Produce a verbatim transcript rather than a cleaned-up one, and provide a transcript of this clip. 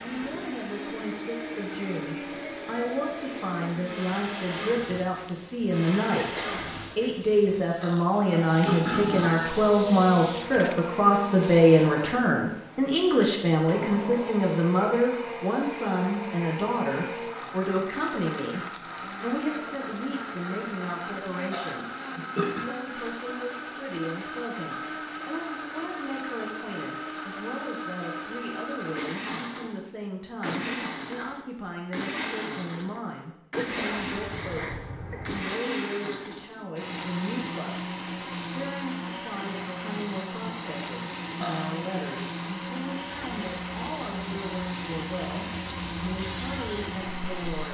Morning of the twenty-sixth of June, I awoke to find that the ice had drifted out to sea in the night, eight days after Molly and I had taken our twelve-mile trip across the bay and return. An English family consisting of the mother, one son, and a daughter were to accompany me, and we had spent weeks in making our preparations. This young person was pretty and pleasant, and I was glad to make her acquaintance, as well as that of three other women speaking the same tongue and occupying the next station in line. Then we built boats and rowed away to Keechawik and Nootka, where our supplies for hunting were prospected by our letters, and we found that all our little ones were well and entirely thanked the Lord.